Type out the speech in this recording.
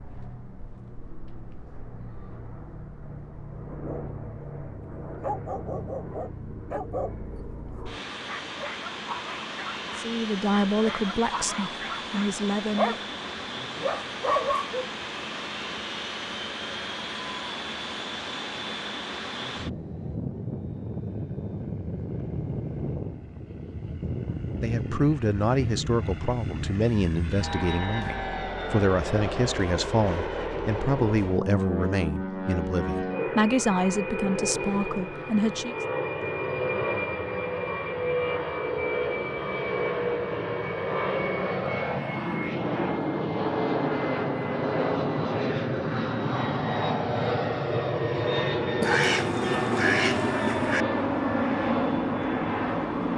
See the diabolical blacksmith in his leather net. They have proved a knotty historical problem to many in investigating mining, for their authentic history has fallen, and probably will ever remain, in oblivion. Maggie's eyes had begun to sparkle, and her cheeks...